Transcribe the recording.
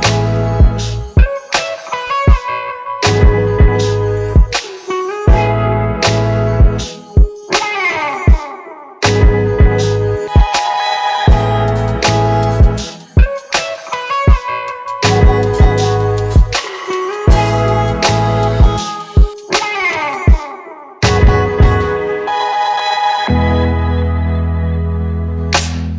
(no speech)